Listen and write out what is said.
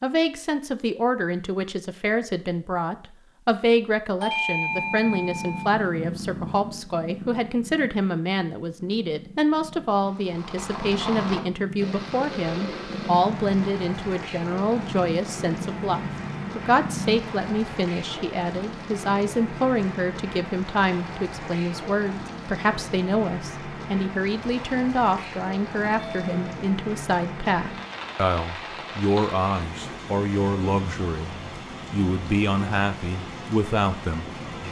A vague sense of the order into which his affairs had been brought, a vague recollection of the friendliness and flattery of Serpuhovskoy, who had considered him a man that was needed, and most of all the anticipation of the interview before him, all blended into a general, joyous sense of life. "For God's sake, let me finish," he added, his eyes imploring her to give him time to explain his words. "Perhaps they know us." And he hurriedly turned off, drawing her after him into a side path. "Child, your eyes are your luxury. You would be unhappy without them."